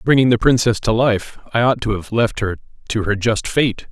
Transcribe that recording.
Bringing the princess to life, I ought to have left her to her just fate.